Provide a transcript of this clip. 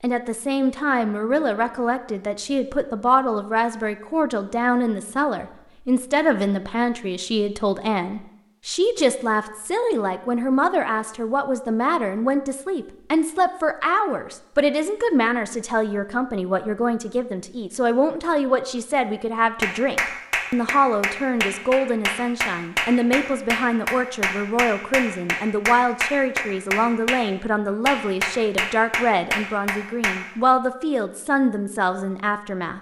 and at the same time Marilla recollected that she had put the bottle of raspberry cordial down in the cellar, instead of in the pantry as she had told Anne. She just laughed silly-like when her mother asked her what was the matter and went to sleep, and slept for hours. But it isn't good manners to tell your company what you're going to give them to eat, so I won't tell you what she said we could have to drink. And the hollow turned as golden as sunshine, and the maples behind the orchard were royal crimson, and the wild cherry trees along the lane put on the loveliest shade of dark red and bronzy green, while the fields sunned themselves in aftermath.